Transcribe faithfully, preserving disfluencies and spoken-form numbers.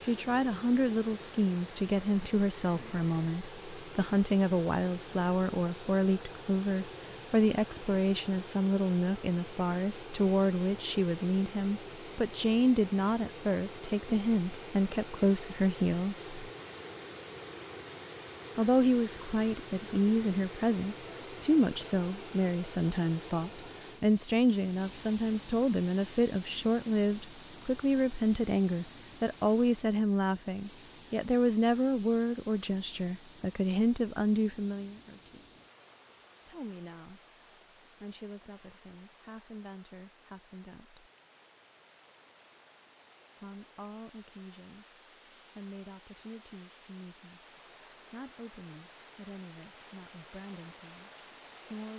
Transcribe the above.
She tried a hundred little schemes to get him to herself for a moment, the hunting of a wild flower or a four-leaved clover, or the exploration of some little nook in the forest toward which she would lead him, but Jane did not at first take the hint and kept close at her heels. Although he was quite at ease in her presence, too much so, Mary sometimes thought, and strangely enough sometimes told him in a fit of short-lived, quickly repented anger that always set him laughing, yet there was never a word or gesture that could hint of undue familiarity. "Tell me now," and she looked up at him, half in banter, half in doubt. On all occasions, and made opportunities to meet him. Not openly, at any rate, not with Brandon's knowledge, nor